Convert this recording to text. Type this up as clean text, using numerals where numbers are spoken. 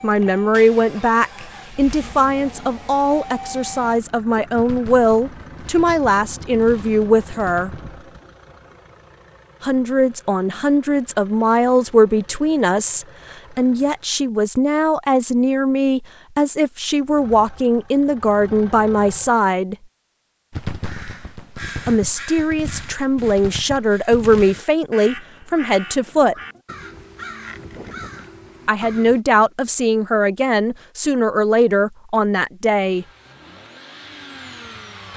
My memory went back, in defiance of all exercise of my own will, to my last interview with her. Hundreds on hundreds of miles were between us, and yet she was now as near me as if she were walking in the garden by my side. A mysterious trembling shuddered over me faintly from head to foot. I had no doubt of seeing her again, sooner or later, on that day.